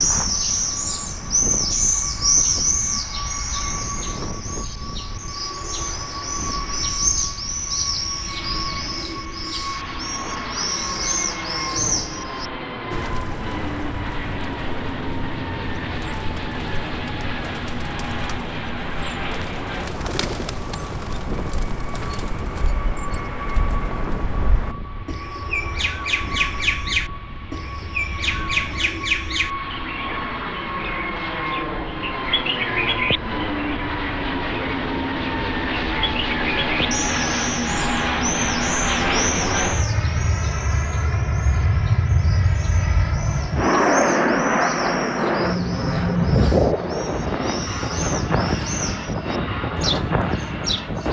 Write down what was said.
(no speech)